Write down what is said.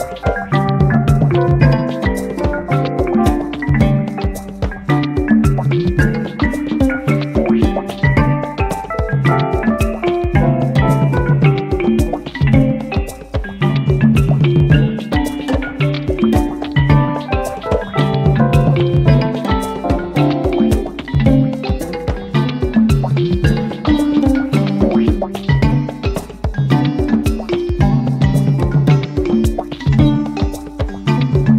(no speech)